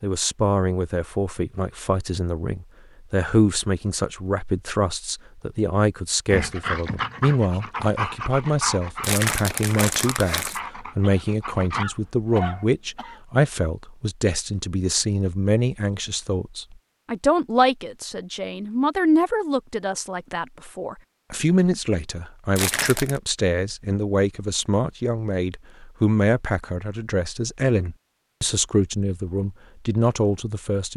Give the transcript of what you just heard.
They were sparring with their forefeet like fighters in the ring, their hooves making such rapid thrusts that the eye could scarcely follow them. Meanwhile, I occupied myself in unpacking my 2 bags and making acquaintance with the room, which, I felt, was destined to be the scene of many anxious thoughts. "I don't like it," said Jane. "Mother never looked at us like that before." A few minutes later, I was tripping upstairs in the wake of a smart young maid whom Mayor Packard had addressed as Ellen. The scrutiny of the room did not alter the first